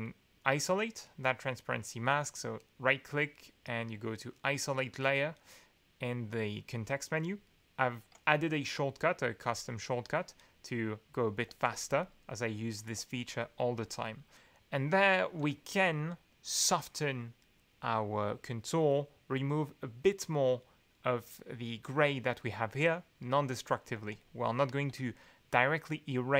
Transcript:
isolate that transparency mask. So right click and you go to isolate layer in the context menu. I've added a shortcut, a custom shortcut, to go a bit faster as I use this feature all the time. And there we can soften our contour, remove a bit more of the gray that we have here non-destructively. We're not going to directly erase